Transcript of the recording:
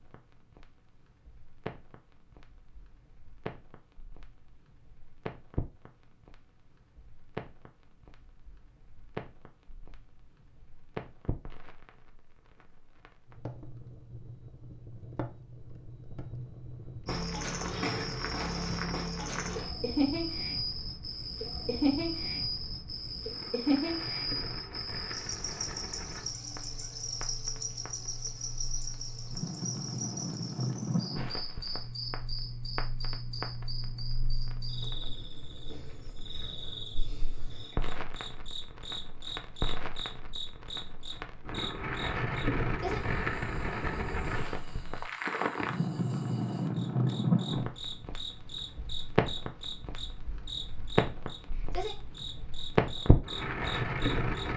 Kasi